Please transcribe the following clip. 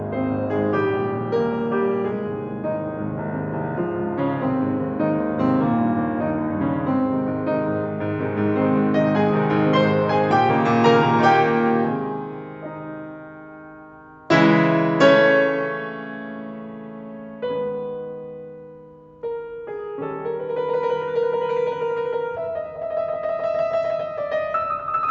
(no speech)